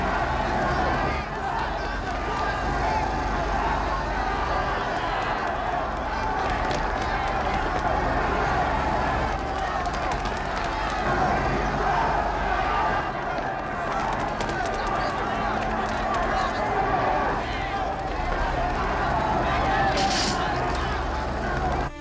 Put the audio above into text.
(no speech)